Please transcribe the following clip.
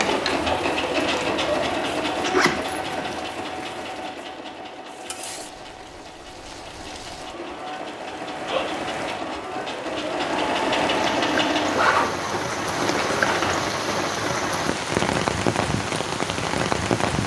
(no speech)